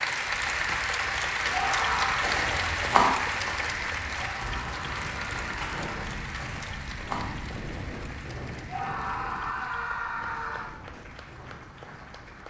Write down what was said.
(no speech)